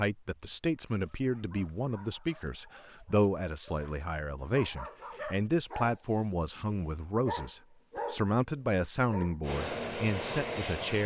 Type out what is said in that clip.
height that the statesman appeared to be one of the speakers, though at a slightly higher elevation, and this platform was hung with roses, surmounted by a sounding board, and set with a chair